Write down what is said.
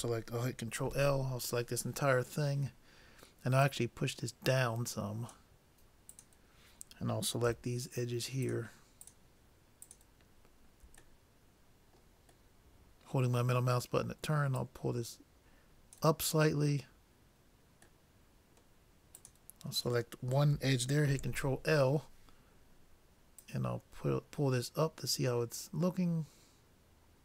select, I'll hit Control L, I'll select this entire thing, and I'll actually push this down some, and I'll select these edges here, holding my middle mouse button to turn. I'll pull this up slightly, I'll select one edge there, hit Control L, and I'll pull this up to see how it's looking.